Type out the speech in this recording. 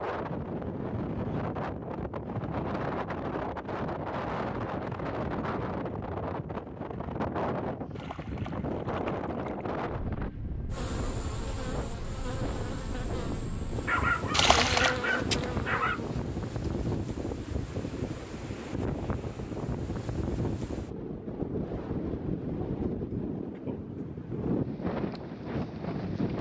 (no speech)